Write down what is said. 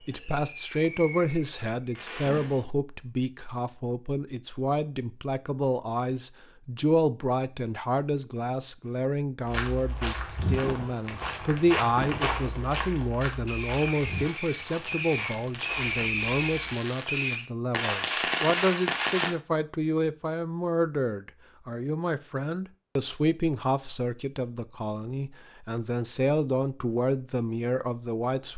It passed straight over his head, its terrible hooked beak half open, its wide implacable eyes, jewel bright and hard as glass, glaring downward with steel metal. To the eye it was nothing more than an almost imperceptible bulge in the enormous monotony of the levels. "What does it signify to you if I am murdered? Are you my friend?" A sweeping half circuit of the colony, and then sailed on toward the mere of the white